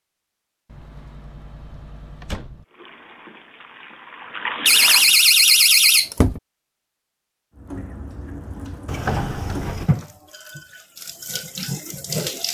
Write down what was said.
(no speech)